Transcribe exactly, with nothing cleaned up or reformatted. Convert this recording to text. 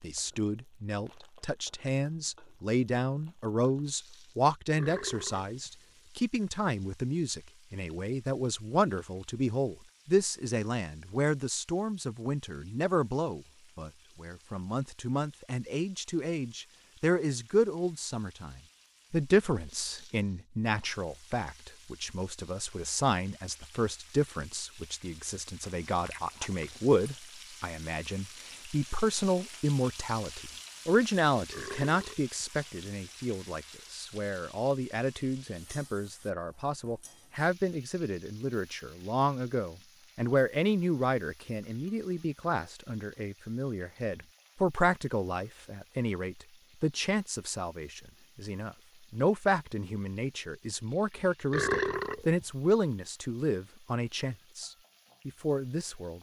They stood, knelt, touched hands, lay down, arose, walked and exercised, keeping time with the music in a way that was wonderful to behold. This is a land where the storms of winter never blow, but where from month to month and age to age there is good old summertime. The difference in natural fact, which most of us would assign as the first difference which the existence of a god ought to make, would, I imagine, be personal immortality. Originality cannot be expected in a field like this, where all the attitudes and tempers that are possible have been exhibited in literature long ago, and where any new writer can immediately be classed under a familiar head. For practical life, at any rate, the chance of salvation is enough. No fact in human nature is more characteristic than its willingness to live on a chance. Before this world,